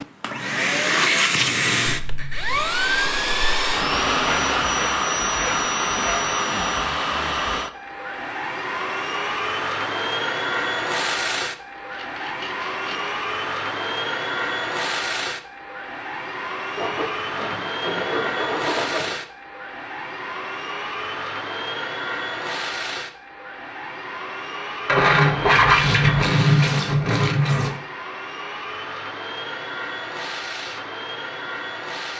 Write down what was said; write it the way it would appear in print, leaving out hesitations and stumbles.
(no speech)